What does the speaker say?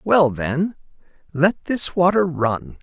Well then, let this water run,